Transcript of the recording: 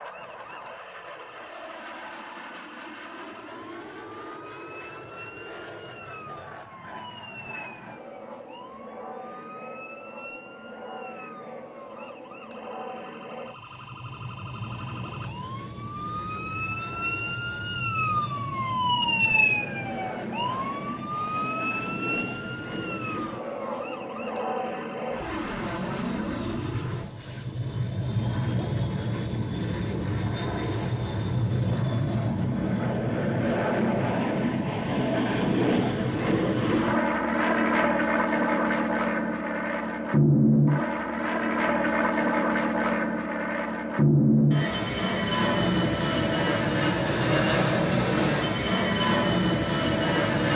(no speech)